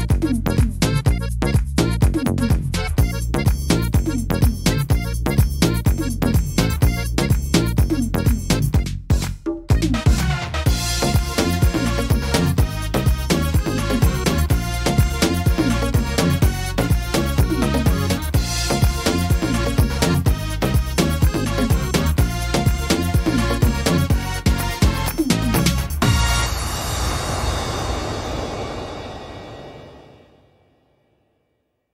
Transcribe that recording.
(no speech)